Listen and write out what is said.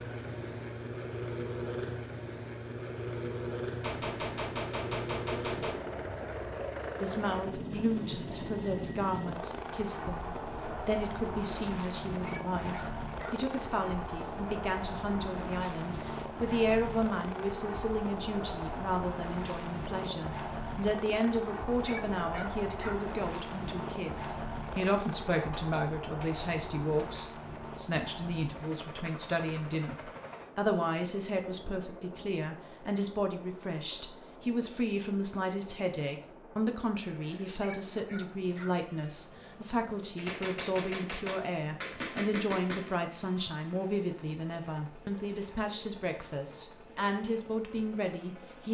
His mouth glued to Cosette's garment, kissed them. Then it could be seen that he was alive. He took his fowling piece and began to hunt over the island with the air of a man who is fulfilling a duty rather than enjoying a pleasure. And at the end of a quarter of an hour he had killed a goat and 2 kids. He had often spoken to Margaret of these hasty walks, snatched in the intervals between study and dinner. Otherwise his head was perfectly clear and his body refreshed. He was free from the slightest headache. On the contrary, he felt a certain degree of lightness, a faculty for absorbing the pure air and enjoying the bright sunshine more vividly than ever. He dispatched his breakfast, and his boat being ready, he